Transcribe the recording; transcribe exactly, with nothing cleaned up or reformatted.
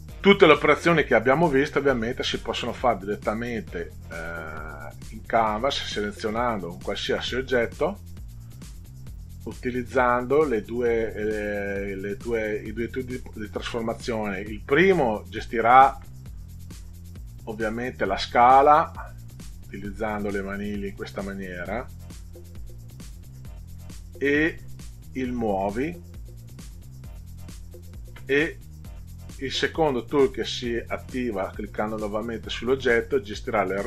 Tutte le operazioni che abbiamo visto ovviamente si possono fare direttamente eh, in Canvas, selezionando un qualsiasi oggetto, utilizzando le due, eh, le due, i due tipi di trasformazione. Il primo gestirà ovviamente la scala, utilizzando le maniglie in questa maniera, e il muovi, e il secondo tool che si attiva cliccando nuovamente sull'oggetto gestirà le